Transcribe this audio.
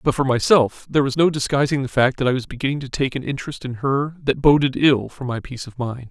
But for myself, there was no disguising the fact that I was beginning to take an interest in her that boded ill for my peace of mind.